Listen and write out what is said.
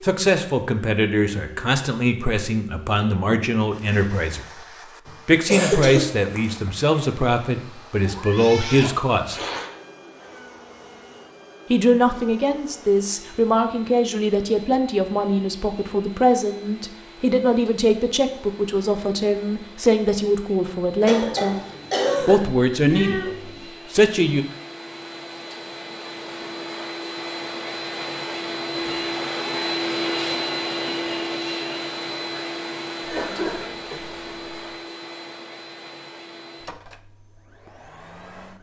Successful competitors are constantly pressing upon the marginal enterpriser, fixing a price that leaves themselves a profit but is below his cost. He drew nothing against this, remarking casually that he had plenty of money in his pocket for the present. He did not even take the checkbook which was offered him, saying that he would call for it later. Both words are needed. Such a